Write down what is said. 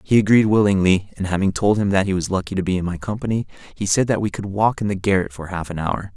He agreed willingly, and having told him that he was lucky to be in my company, he said that we could walk in the garret for half an hour.